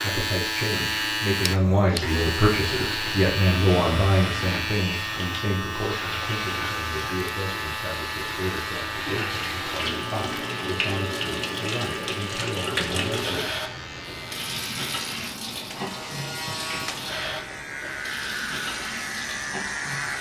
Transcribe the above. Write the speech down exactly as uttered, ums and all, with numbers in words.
appetites change, making them wise to go to purchases, yet men go on buying the same things in the same proportion, simply because the D F S establishes greater classification on the top, dishonesty, lying, intolerance, and all that sort of stuff.